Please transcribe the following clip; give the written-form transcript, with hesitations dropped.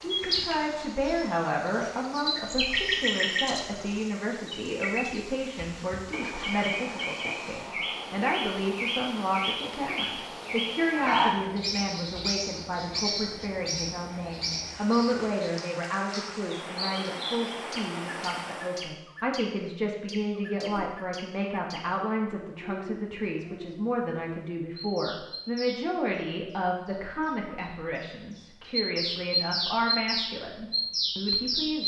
He contrived to bear, however, among a particular set at the university a reputation for deep metaphysical thinking, and I believe for some logical talent. The curiosity of this man was awakened by the culprit bearing his own name. A moment later, they were out of the kloof and riding at full speed across the open. I think it is just beginning to get light, for I can make out the outlines of the trunks of the trees, which is more than I could do before. The majority of the comic apparitions, curiously enough, are masculine. Who would he please?